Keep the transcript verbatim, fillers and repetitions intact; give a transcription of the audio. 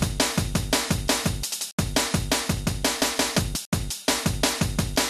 (no speech)